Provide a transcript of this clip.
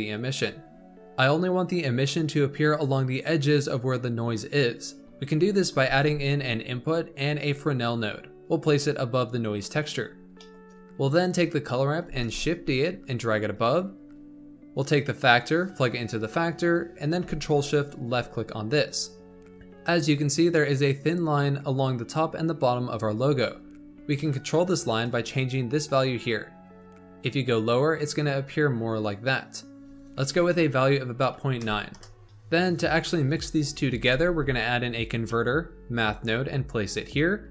the emission. I only want the emission to appear along the edges of where the noise is. We can do this by adding in an input and a Fresnel node. We'll place it above the noise texture. We'll then take the color ramp and Shift D it and drag it above. We'll take the factor, plug it into the factor, and then Control Shift left click on this. As you can see, there is a thin line along the top and the bottom of our logo. We can control this line by changing this value here. If you go lower, it's going to appear more like that. Let's go with a value of about 0.9. Then to actually mix these two together, we're going to add in a converter math node and place it here.